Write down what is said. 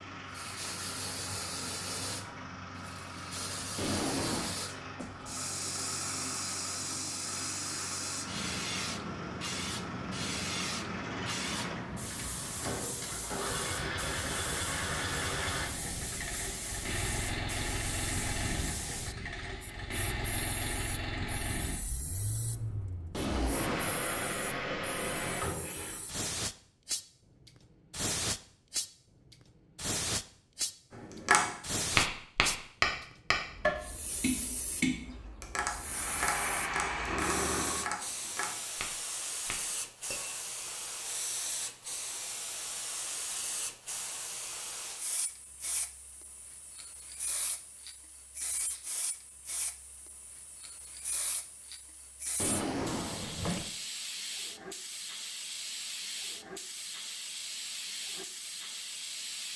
(no speech)